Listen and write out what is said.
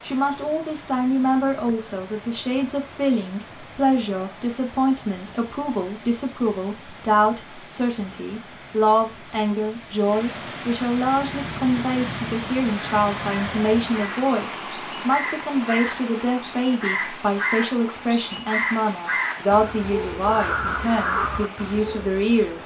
She must all this time remember also that the shades of feeling, pleasure, disappointment, approval, disapproval, doubt, certainty, love, anger, joy, which are largely conveyed to the hearing child by intonation of voice, must be conveyed to the deaf baby by facial expression and manner, without the use of eyes and hands, with the use of their ears.